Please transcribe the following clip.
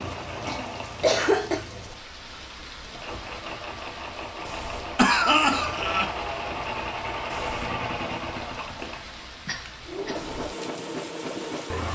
(no speech)